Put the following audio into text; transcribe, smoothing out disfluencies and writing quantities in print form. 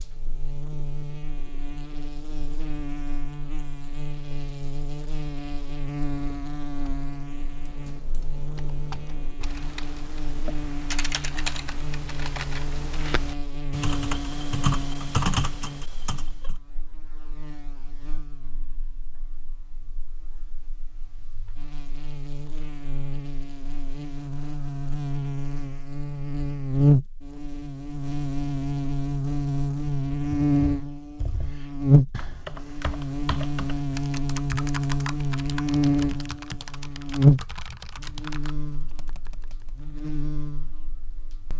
(no speech)